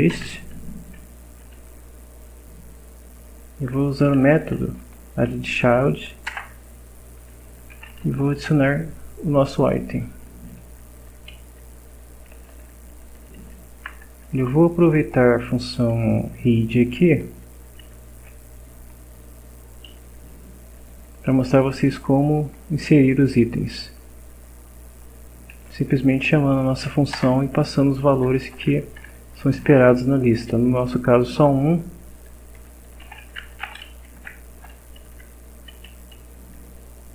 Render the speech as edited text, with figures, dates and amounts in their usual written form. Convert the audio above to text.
este. E vou usar o método addChild e vou adicionar o nosso item. Eu vou aproveitar a função read aqui para mostrar a vocês como inserir os itens. Simplesmente chamando a nossa função e passando os valores que são esperados na lista. No nosso caso, só 1.